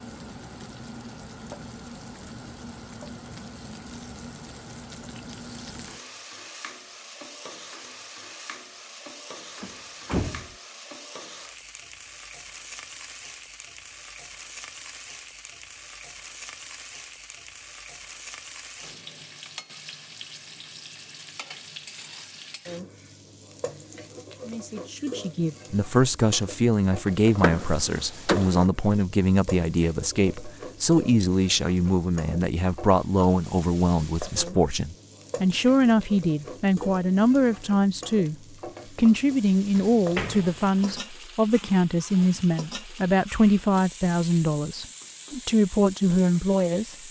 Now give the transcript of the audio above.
Should she give? In the first gush of feeling, I forgave my oppressors, and was on the point of giving up the idea of escape. So easily shall you move a man that you have brought low and overwhelmed with misfortune. And sure enough he did, and quite a number of times too, contributing in all to the funds of the Countess in this manner, about $25,000, to report to her employers